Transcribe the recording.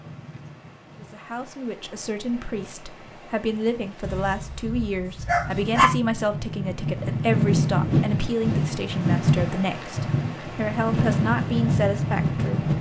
It was the house in which a certain priest had been living for the last 2 years. I began to see myself taking a ticket at every stop and appealing to the station master at the next. Her health has not been satisfactory.